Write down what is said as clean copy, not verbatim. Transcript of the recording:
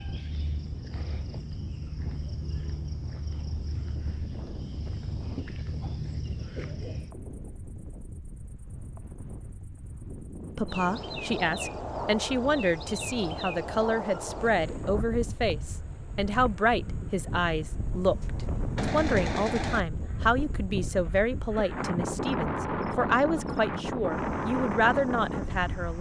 Papa? She asked, and she wondered to see how the color had spread over his face and how bright his eyes looked. I was wondering all the time how you could be so very polite to Miss Stevens, for I was quite sure you would rather not have had her alone.